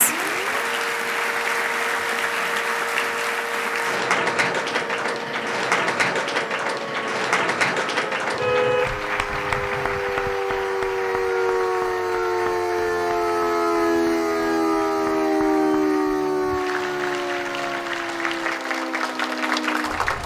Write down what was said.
(no speech)